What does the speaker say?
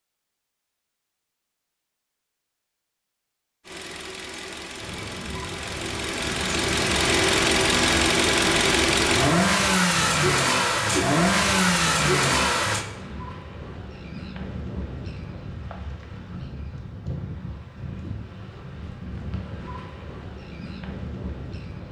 (no speech)